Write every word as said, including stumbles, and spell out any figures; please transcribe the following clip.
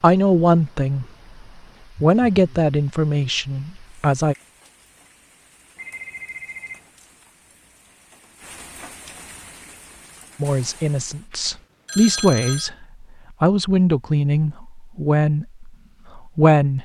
I know one thing. When I get that information, as I more his innocence. Leastways, I was window cleaning when when